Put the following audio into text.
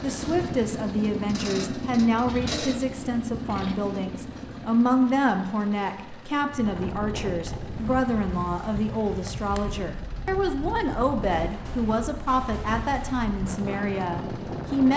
The swiftest of the adventurers had now reached his extensive farm buildings, among them Pornec, captain of the archers, brother-in-law of the old astrologer. There was one Obed, who was a prophet at that time in Samaria. He met